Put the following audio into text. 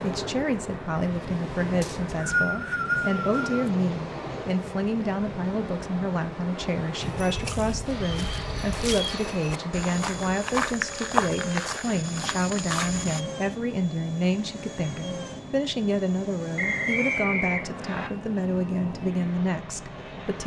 "It's Cherry," said Polly, lifting up her head successful. "And oh dear me," and flinging down the pile of books in her lap on a chair, she brushed across the room and flew up to the cage and began to wildly gesticulate and exclaim and shower down on him every endearing name she could think of. Finishing yet another row, he would have gone back to the top of the meadow again to begin the next, but